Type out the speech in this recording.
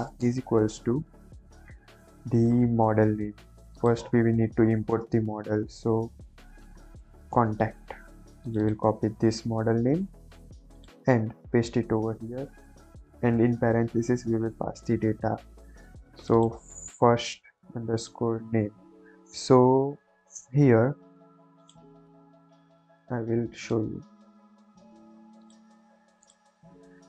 is equals to the model name. First we will need to import the model, so contact, we will copy this model name and paste it over here, and in parentheses we will pass the data, so first underscore name. So here I will show you.